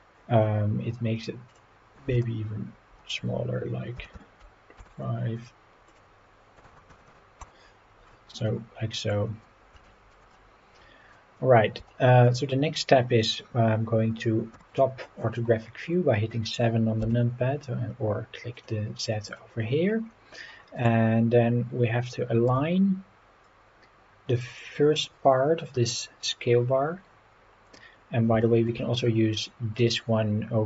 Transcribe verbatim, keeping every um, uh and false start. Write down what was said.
um, it makes it maybe even smaller, like five. So like so. Alright, uh, so the next step is I'm going to top orthographic view by hitting seven on the numpad, uh, or click the Z over here. And then we have to align the first part of this scale bar. And by the way, we can also use this one over